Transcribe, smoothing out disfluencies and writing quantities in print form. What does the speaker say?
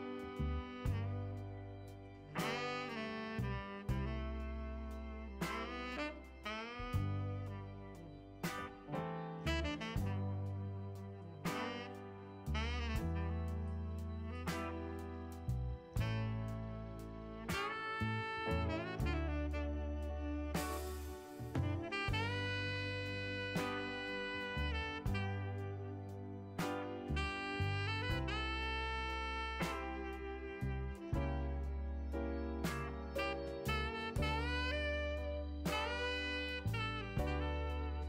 (no speech)